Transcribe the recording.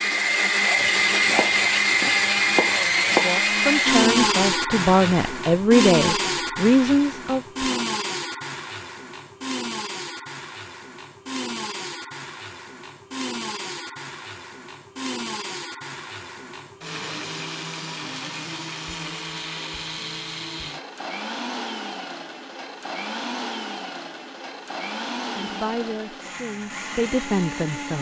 From Charing Cross to Barnet every day. Reasons of and by their sins they defend themselves.